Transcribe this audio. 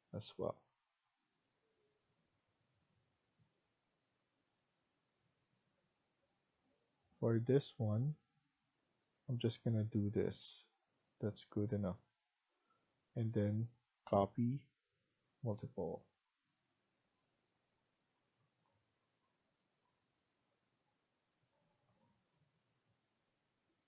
أسوأ. For this one, I'm just gonna do this. That's good enough. And then copy multiple.